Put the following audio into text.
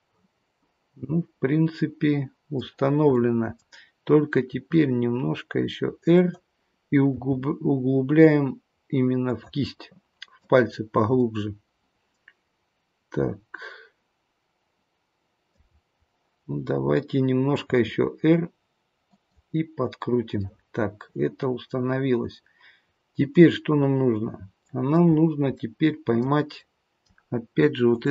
Ну, в принципе, установлено. Только теперь немножко еще R и углубляем именно в кисть, в пальцы поглубже. Так. Ну, давайте немножко еще R и подкрутим. Так, это установилось. Теперь что нам нужно? А нам нужно теперь поймать опять же вот